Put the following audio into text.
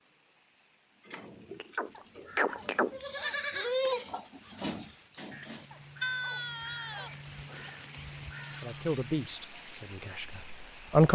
But I've killed a beast, said Lukashka.